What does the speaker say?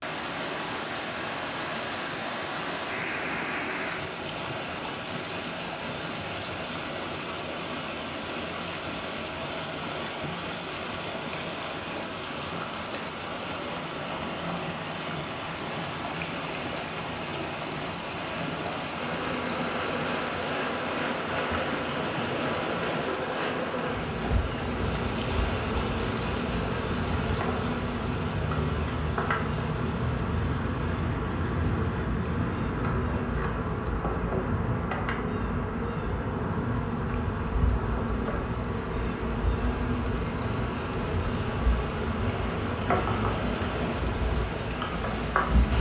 (no speech)